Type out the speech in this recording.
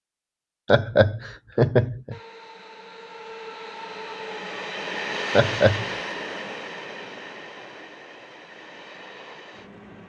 (no speech)